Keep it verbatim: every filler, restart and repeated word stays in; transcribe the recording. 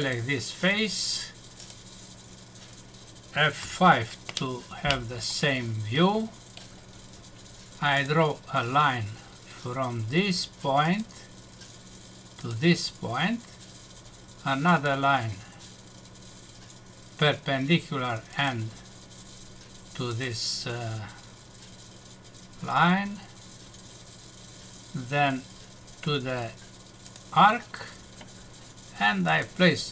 Select this face, F five to have the same view. I draw a line from this point to this point, another line perpendicular end to this uh, line, then to the arc, and I place